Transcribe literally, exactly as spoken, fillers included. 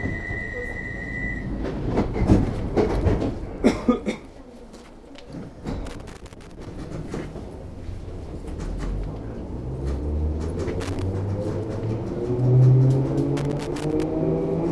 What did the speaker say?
(no speech)